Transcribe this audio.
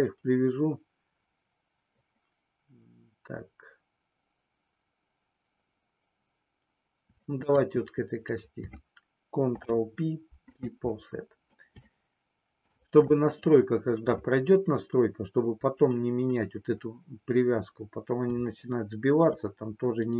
их привяжу. Так. Ну, давайте вот к этой кости. Ctrl-P и Offset. Чтобы настройка, когда пройдет настройка, чтобы потом не менять вот эту привязку, потом они начинают сбиваться, там тоже не